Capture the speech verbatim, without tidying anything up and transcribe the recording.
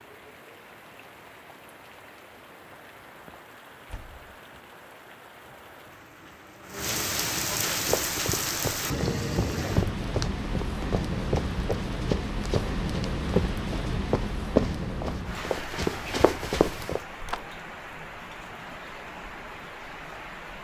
(no speech)